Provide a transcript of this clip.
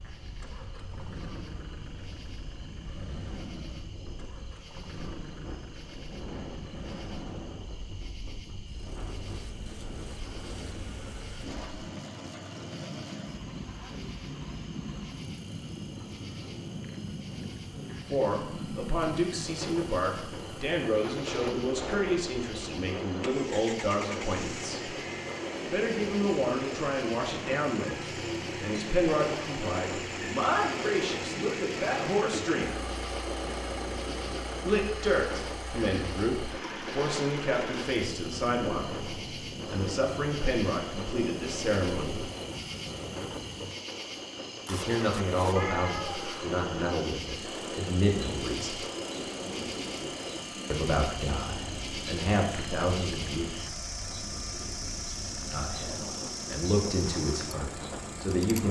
4. Upon Duke ceasing to bark, Dan rose and showed the most courteous interest in making the little old dog's acquaintance. Better give him the water to try and wash it down with. And as Penrod complied, "My gracious, look at that horse drink." "Lick dirt," commanded Root, forcing the captive's face to the sidewalk. And the suffering Penrod completed this ceremony. You hear nothing at all about it. Do not meddle with it. Admit no reason. If about to die, and have for thousands of years. Not hell, and looked into its front, so that you can